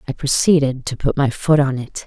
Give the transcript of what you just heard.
I proceeded to put my foot on it.